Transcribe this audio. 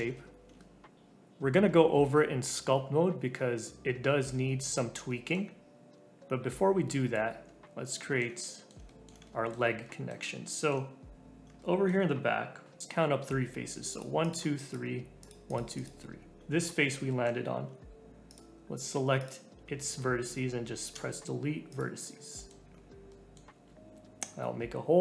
shape. We're going to go over it in sculpt mode because it does need some tweaking. But before we do that, let's create our leg connection. So over here in the back, let's count up 3 faces. So 1, 2, 3, 1, 2, 3. This face we landed on. Let's select its vertices and just press delete vertices. I'll make a hole.